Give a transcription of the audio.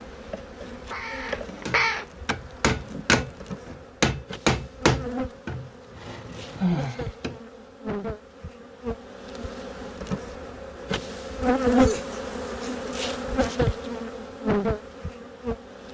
(no speech)